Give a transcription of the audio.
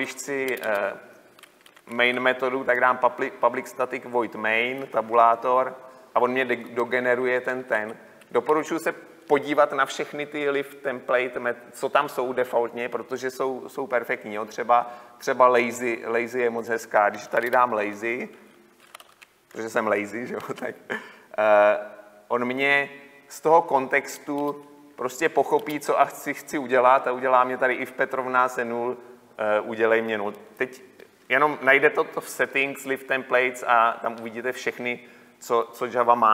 Když chci main metodu, tak dám public static void main, tabulátor, a on mě dogeneruje ten. Doporučuji se podívat na všechny ty live template, co tam jsou defaultně, protože jsou perfektní. Jo? Třeba lazy je moc hezká. Když tady dám lazy, protože jsem lazy, že jo? Tak on mě z toho kontextu prostě pochopí, co chci udělat a udělá mě tady if Petr rovná se 0, udělej mě 0. Teď jenom najdete to v settings, live templates a tam uvidíte všechny, co Java má.